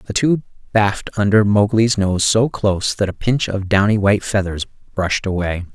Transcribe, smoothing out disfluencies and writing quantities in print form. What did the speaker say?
The two baffed under Mowgli's nose so close that a pinch of downy white feathers brushed away.